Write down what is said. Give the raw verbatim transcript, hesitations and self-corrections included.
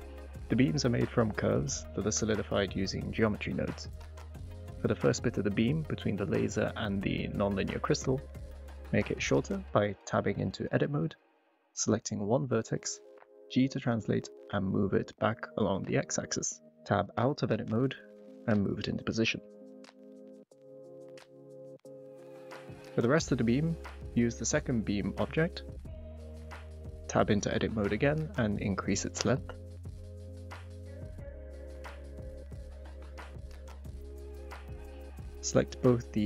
The beams are made from curves that are solidified using geometry nodes. For the first bit of the beam between the laser and the nonlinear crystal, make it shorter by tabbing into edit mode, selecting one vertex, G to translate, and move it back along the x-axis. Tab out of edit mode and move it into position. For the rest of the beam, use the second beam object, tab into edit mode again and increase its length. Select both the